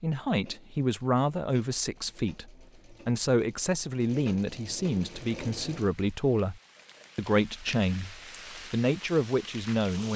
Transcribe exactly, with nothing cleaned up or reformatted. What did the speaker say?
In height, he was rather over six feet, and so excessively lean that he seemed to be considerably taller. The great chain, the nature of which is known